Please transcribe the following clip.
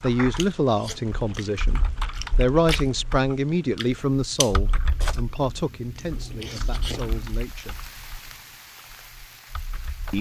They use little art in composition. Their rising sprang immediately from the soul and partook intensely of that soul's nature.